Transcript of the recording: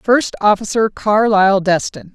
First Officer Carlisle Destin.